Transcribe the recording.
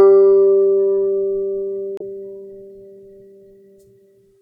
(no speech)